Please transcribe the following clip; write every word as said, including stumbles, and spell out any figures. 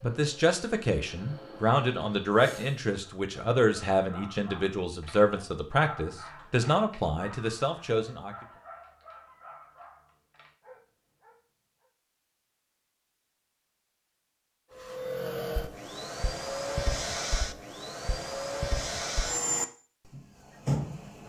But this justification, grounded on the direct interest which others have in each individual's observance of the practice, does not apply to the self-chosen occupant.